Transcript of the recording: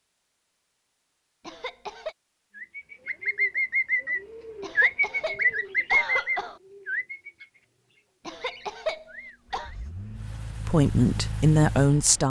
Appointment in their own style.